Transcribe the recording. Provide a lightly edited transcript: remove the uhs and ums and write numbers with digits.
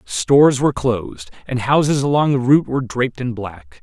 Stores were closed, and houses along the route were draped in black.